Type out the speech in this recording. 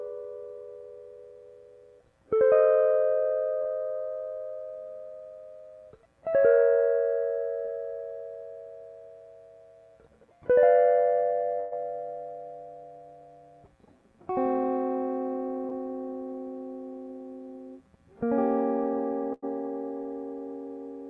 (no speech)